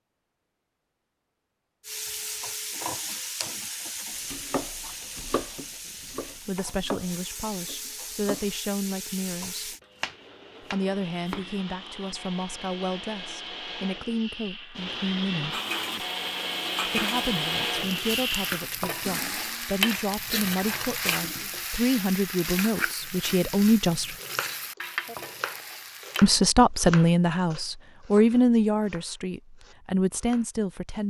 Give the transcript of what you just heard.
with a special English polish, so that they shone like mirrors. On the other hand, he came back to us from Moscow well-dressed, in a clean coat and clean linen. It happened once, when Fyodor Pavlovich was drunk, that he dropped in a muddy courtyard 300 ruble notes, which he had only just to stop suddenly in the house, or even in the yard or street, and would stand still for 10